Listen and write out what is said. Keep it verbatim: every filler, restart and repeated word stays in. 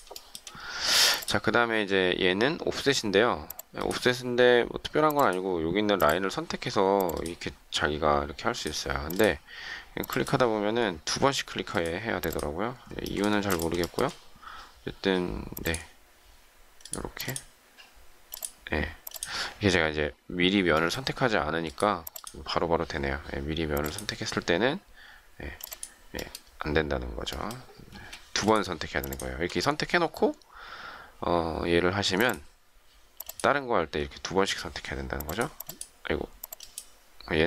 자, 그 다음에 이제 얘는 옵셋인데요. 옵셋인데 뭐 특별한 건 아니고 여기 있는 라인을 선택해서 이렇게 자기가 이렇게 할 수 있어요. 근데 클릭하다 보면은 두 번씩 클릭해야 되더라고요. 이유는 잘 모르겠고요. 어쨌든 네, 이렇게 네, 이게 제가 이제 미리 면을 선택하지 않으니까 바로바로 바로 되네요. 네, 미리 면을 선택했을 때는 네, 네, 안 된다는 거죠. 두 번 선택해야 되는 거예요. 이렇게 선택해 놓고 어, 얘를 하시면 다른 거 할 때 이렇게 두 번씩 선택해야 된다는 거죠. 아이고,